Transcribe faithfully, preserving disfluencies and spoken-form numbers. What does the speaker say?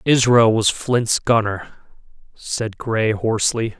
Israel was Flint's gunner, said Gray hoarsely.